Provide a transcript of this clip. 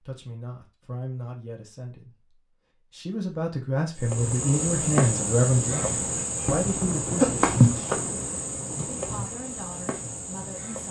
Touch me not, for I am not yet ascended. She was about to grasp him with the eager hands of Reverend Blount. Why did he refuse her speech? Father and daughter, mother and